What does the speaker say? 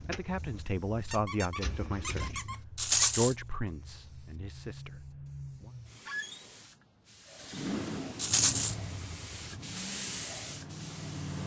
At the captain's table I saw the object of my search, George Prince and his sister.